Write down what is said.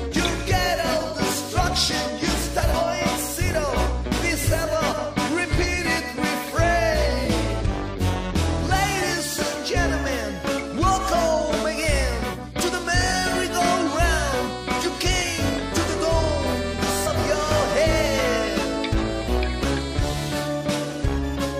(no speech)